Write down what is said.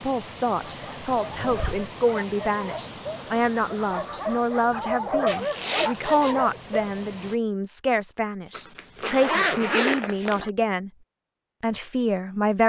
False thought, false hope in scorn be banished. I am not loved, nor loved have been. Recall not then the dreams scarce vanished. Traitors mislead me not again. And fear, my very